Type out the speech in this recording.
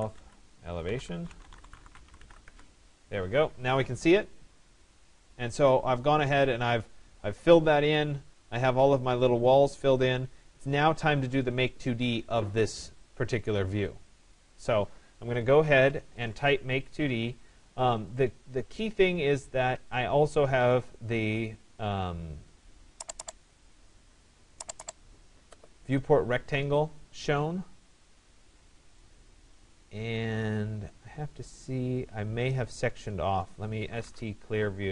elevation. There we go. Now we can see it. And so I've gone ahead and I've filled that in. I have all of my little walls filled in. It's now time to do the make 2D of this particular view. So I'm going to go ahead and type make 2D. The key thing is that I also have the viewport rectangle shown. And I have to see, I may have sectioned off. Let me ST clear view.